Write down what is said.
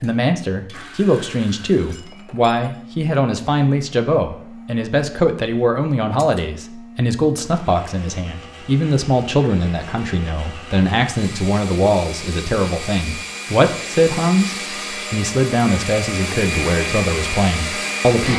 And the master, he looked strange too. Why, he had on his fine lace jabot, and his best coat that he wore only on holidays, and his gold snuff box in his hand. Even the small children in that country know that an accident to one of the walls is a terrible thing. "What?" said Hans, and he slid down as fast as he could to where his brother was playing. All the people